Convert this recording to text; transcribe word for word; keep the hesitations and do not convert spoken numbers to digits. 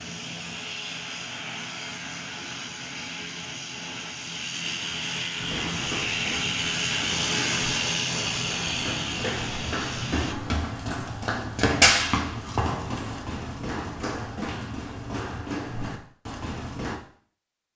(no speech)